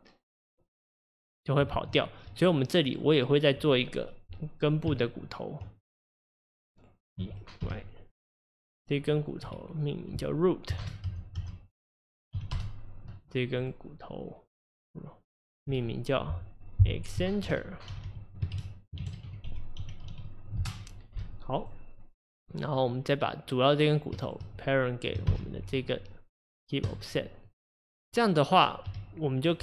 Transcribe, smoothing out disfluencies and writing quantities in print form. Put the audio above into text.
就会跑掉。所以我们这里我也会再做一个根部的骨头，这根骨头命名叫 root， 这根骨头命名叫 excenter。好，然后我们再把主要这根骨头 parent 给我们的这个 keep offset， 这样的话我们就